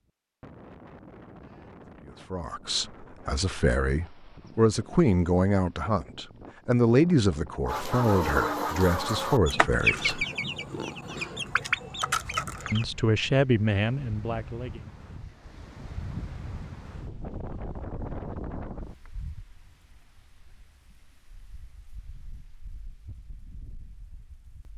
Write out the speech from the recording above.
With frocks, as a fairy, or as a queen going out to hunt, and the ladies of the court followed her, dressed as forest fairies. To a shabby man in black leggings.